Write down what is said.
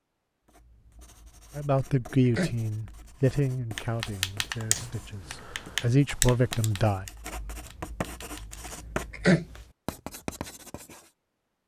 About the guillotine, knitting and counting their stitches as each poor victim died.